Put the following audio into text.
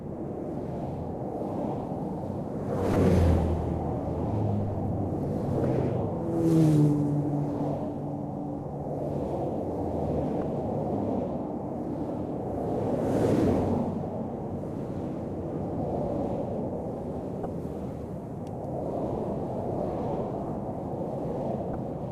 (no speech)